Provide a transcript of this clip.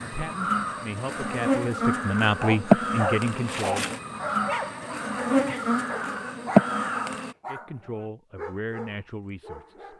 Patent may help a capitalistic monopoly in getting control of rare natural resources.